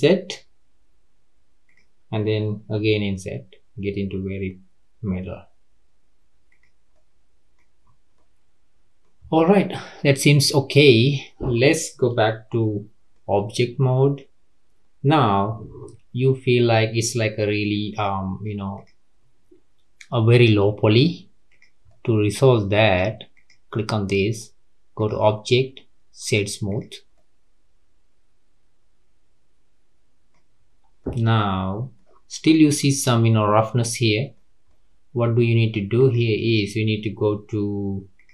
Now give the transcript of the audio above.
set, and then again in set, get into very middle. All right, that seems okay. Let's go back to object mode. Now you feel like it's like a really you know, a very low poly. To resolve that, click on this, go to object, set smooth. Now still you see some, you know, roughness here. What do you need to do here is you need to go to